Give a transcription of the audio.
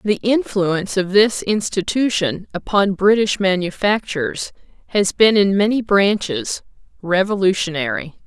The influence of this institution upon British manufactures has been in many branches revolutionary.